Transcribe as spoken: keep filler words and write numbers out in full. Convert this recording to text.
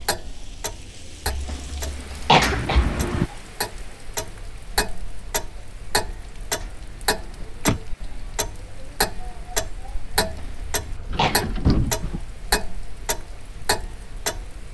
(no speech)